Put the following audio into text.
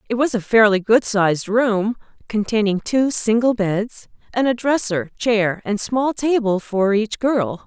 It was a fairly good-sized room, containing 2 single beds and a dresser, chair, and small table for each girl.